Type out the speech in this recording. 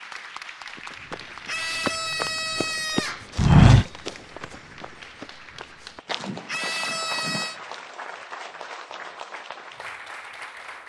(no speech)